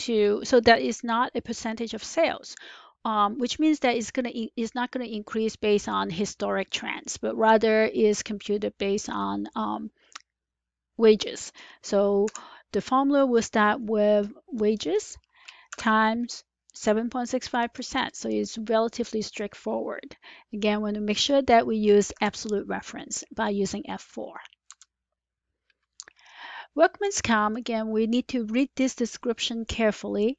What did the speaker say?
to, so that is not a percentage of sales, which means that it's not going to increase based on historic trends, but rather is computed based on wages. So the formula will start with wages times 7.65%. So it's relatively straightforward. Again, we want to make sure that we use absolute reference by using F4. Workman's comp, again, we need to read this description carefully.